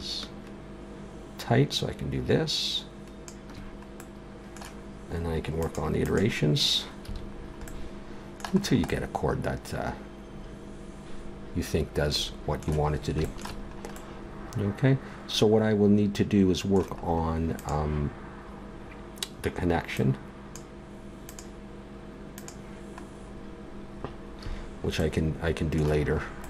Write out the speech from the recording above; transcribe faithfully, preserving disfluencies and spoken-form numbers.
It's tight, so I can do this. And then I can work on the iterations until you get a chord that uh, you think does what you want it to do. Okay, so what I will need to do is work on um, the connection, which I can I can do later.